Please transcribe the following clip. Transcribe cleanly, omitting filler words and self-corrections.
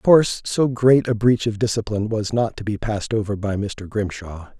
Of course, so great a breach of discipline was not to be passed over by Mr. Grimshaw.